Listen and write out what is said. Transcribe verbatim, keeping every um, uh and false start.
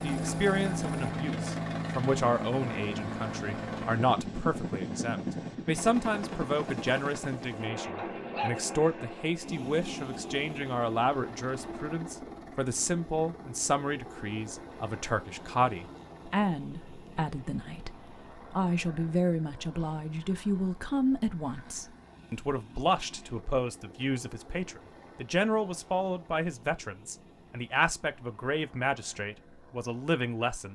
The experience of an abuse, from which our own age and country are not perfectly exempt, may sometimes provoke a generous indignation, and extort the hasty wish of exchanging our elaborate jurisprudence for the simple and summary decrees of a Turkish Qadi. And, added the knight, I shall be very much obliged if you will come at once. And would have blushed to oppose the views of his patron. The general was followed by his veterans, and the aspect of a grave magistrate was a living lesson